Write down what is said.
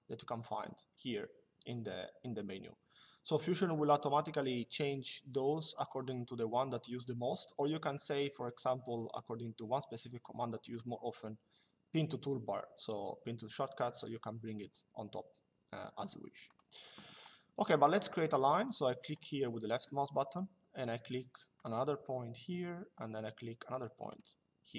that you can find here in the menu. So Fusion will automatically change those according to the one that you use the most, or you can say, for example, according to one specific command that you use more often, pin to toolbar, so pin to shortcut, so you can bring it on top as you wish. Okay, but let's create a line. So I click here with the left mouse button, and I click another point here, and then I click another point here.